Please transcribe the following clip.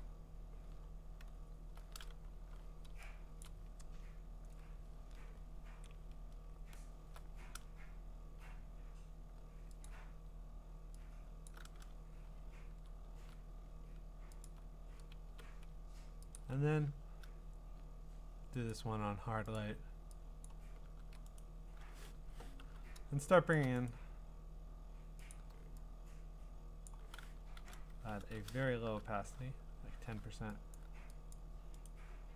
And then do this one on hard light. And start bringing in at a very low opacity, like 10%.